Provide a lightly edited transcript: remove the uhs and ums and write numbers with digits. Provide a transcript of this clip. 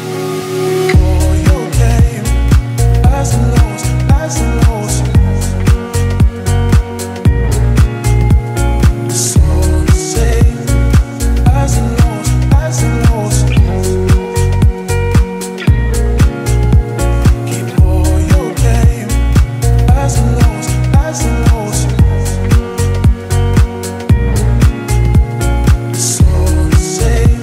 (no speech)